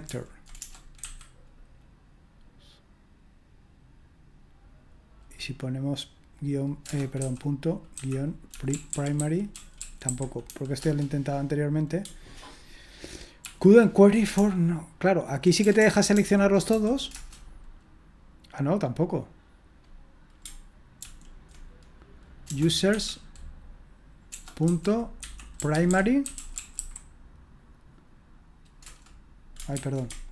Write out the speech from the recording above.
actor. Y si ponemos punto guión primary, tampoco, porque esto ya lo he intentado anteriormente. Couldn't query for, no. Claro, aquí sí que te deja seleccionarlos todos. Ah, no, tampoco. Users punto primary. Ay, perdón.